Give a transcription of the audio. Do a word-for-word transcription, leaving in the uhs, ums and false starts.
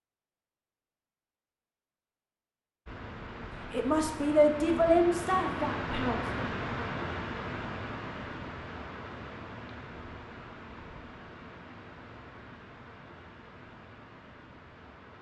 It must be the devil himself, that powerful.